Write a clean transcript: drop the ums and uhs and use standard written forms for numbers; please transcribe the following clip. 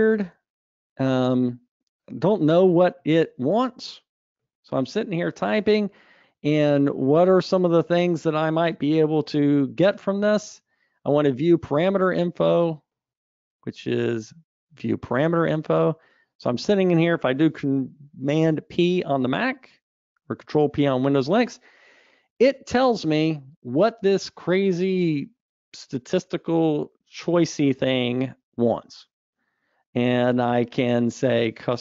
don't know what it wants. So I'm sitting here typing, and what are some of the things that I might be able to get from this? I want to view parameter info, which is view parameter info. So I'm sitting in here. If I do Command P on the Mac or Control P on Windows Linux, it tells me what this crazy statistical choicey thing wants. And I can say custom